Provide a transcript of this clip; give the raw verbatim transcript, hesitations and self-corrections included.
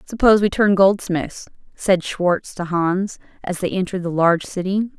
"Suppose we turn goldsmiths," said Schwartz to Hans as they entered the large city.